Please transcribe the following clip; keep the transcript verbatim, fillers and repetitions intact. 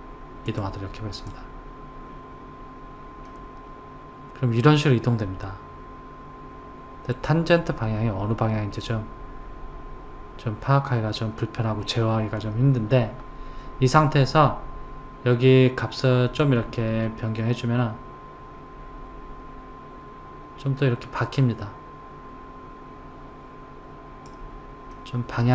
이동하도록 해보겠습니다. 그럼 이런 식으로 이동됩니다. 탄젠트 방향이 어느 방향인지 좀, 좀 파악하기가 좀 불편하고 제어하기가 좀 힘든데, 이 상태에서 여기 값을 좀 이렇게 변경해주면 좀 더 이렇게 바뀝니다. 좀 방향